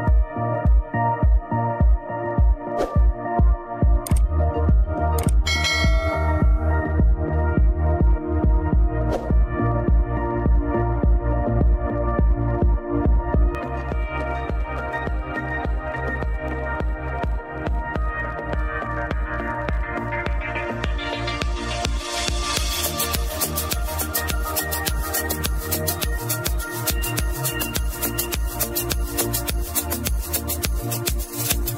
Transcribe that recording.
(no speech)